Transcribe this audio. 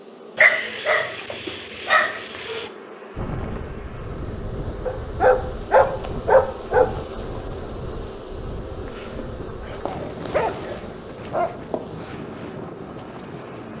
(no speech)